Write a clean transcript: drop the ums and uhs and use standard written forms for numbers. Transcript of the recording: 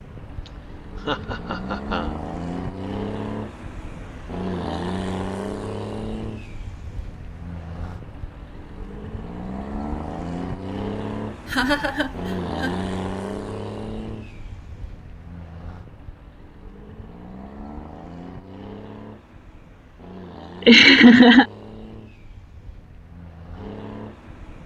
(no speech)